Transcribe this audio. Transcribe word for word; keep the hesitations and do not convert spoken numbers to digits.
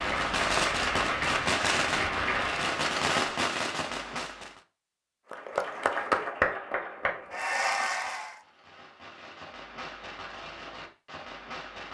(no speech)